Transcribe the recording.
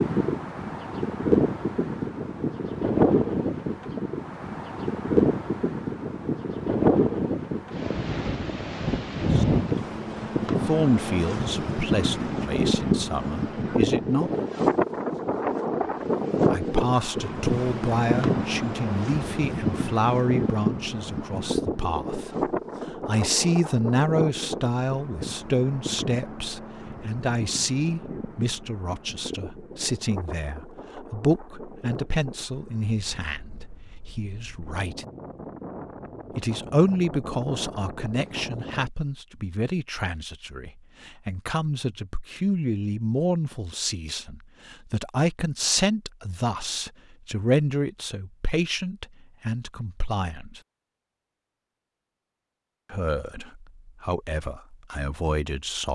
Thornfield's a pleasant place in summer, is it not? I passed a tall briar shooting leafy and flowery branches across the path. I see the narrow stile with stone steps, and I see Mr. Rochester sitting there, a book and a pencil in his hand. He is writing. It is only because our connection happens to be very transitory and comes at a peculiarly mournful season that I consent thus to render it so patient and compliant. However, I avoided